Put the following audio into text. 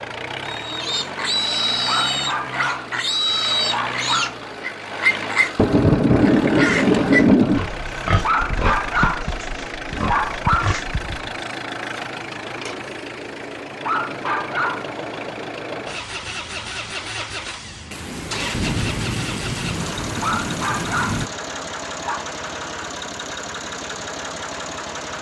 (no speech)